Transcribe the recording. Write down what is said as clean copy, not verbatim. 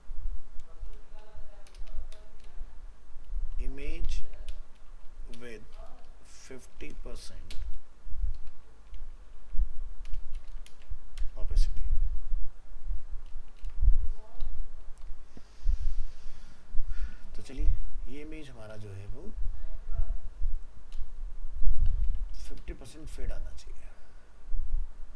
image with 50% opacity. तो चलिए ये इमेज हमारा जो है वो 50% फेड आना चाहिए।